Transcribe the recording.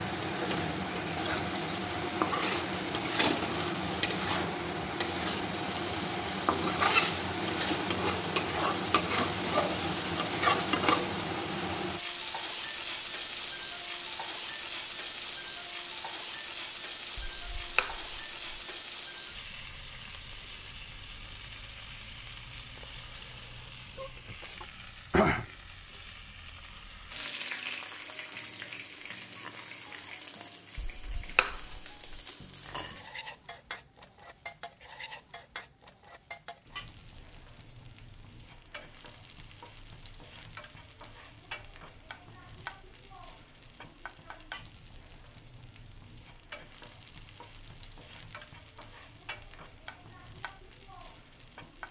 (no speech)